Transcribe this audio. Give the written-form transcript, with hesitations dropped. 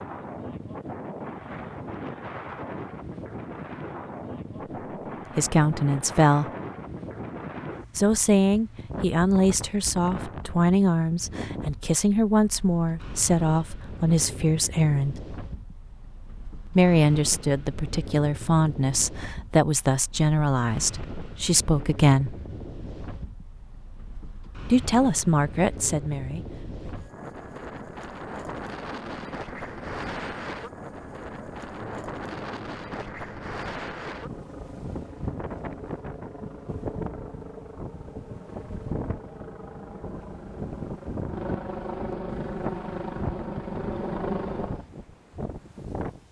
His countenance fell. So saying, he unlaced her soft, twining arms, and kissing her once more, set off on his fierce errand. Mary understood the particular fondness that was thus generalized. She spoke again. "Do tell us, Margaret," said Mary.